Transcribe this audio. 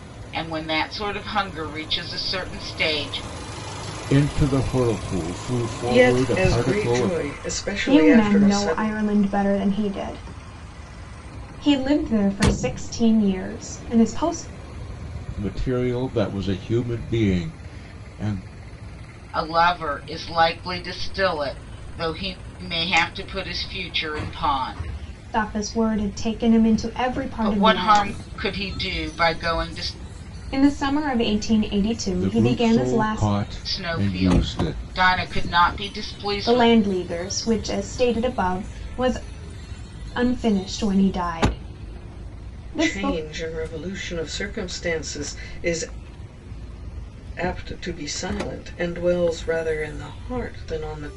And when that sort of hunger reaches a certain stage, into the whirlpool flew forward yet, a particle especially few men know Ireland better than he did. He lived there for 16 years, and his post material that was a human being, and a lover is likely to still it, though he may have to put his future in pawn. Thought this word had taken him into every part of the what harm could he do by going to... In the summer of 1882, he began his last snowfield. Dinah could not be displeased with the Landleaguers, which, as stated above, was unfinished when he died. This change and revolution of circumstances is apt to be silent, and dwells rather in the heart than on the